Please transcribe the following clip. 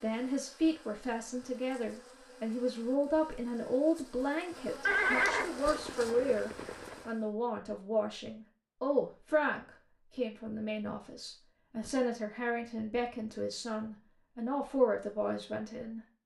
Then his feet were fastened together, and he was rolled up in an old blanket, much the worse for wear and the want of washing. "Oh, Frank," came from the main office, and Senator Harrington beckoned to his son, and all 4 of the boys went in.